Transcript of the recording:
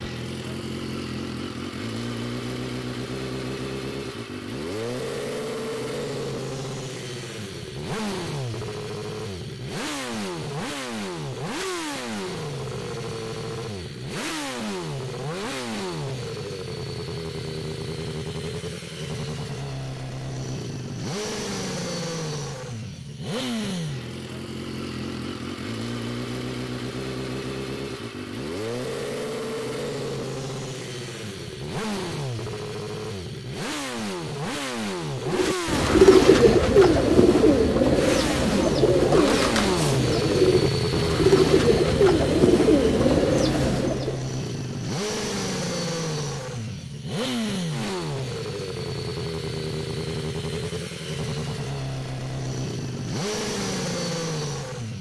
(no speech)